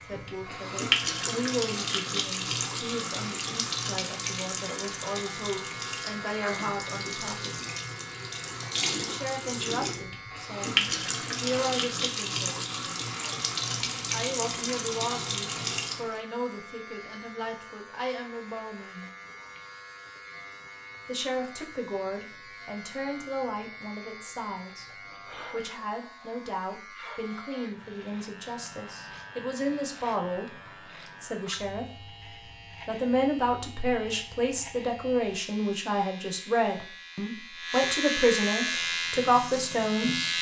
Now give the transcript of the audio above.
Settled. We will be beginning news on the east side of the water with all his hope, and they are hard on the target. The sheriff interrupted, saying, "Here are the signatures. I was near the water, for I know the thicket, and am Lightfoot. I am a bowman." The sheriff took the gourd and turned to the light one of its sides, which had, no doubt, been cleaned for the ends of justice. "It was in this bottle," said the sheriff, "that the men about to perish placed the declaration which I have just read, went to the prisoner, took off the stones,